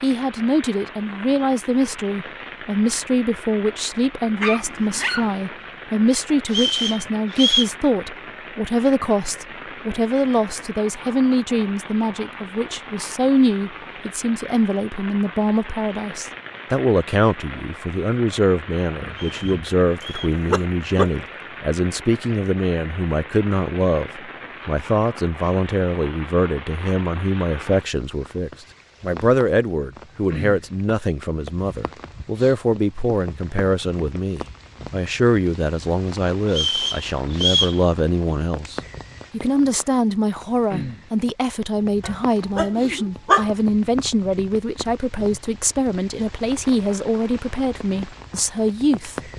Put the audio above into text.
He had noted it and realized the mystery, a mystery before which sleep and rest must fly, a mystery to which he must now give his thought, whatever the cost, whatever the loss to those heavenly dreams, the magic of which was so new it seemed to envelope him in the balm of paradise. That will account to you for the unreserved manner which you observed between me and Eugenie, as in speaking of the man whom I could not love, my thoughts involuntarily reverted to him on whom my affections were fixed. My brother Edward, who inherits nothing from his mother, will therefore be poor in comparison with me. I assure you that as long as I live, I shall never love anyone else. You can understand my horror and the effort I made to hide my emotion. I have an invention ready with which I propose to experiment in a place he has already prepared for me. It's her youth.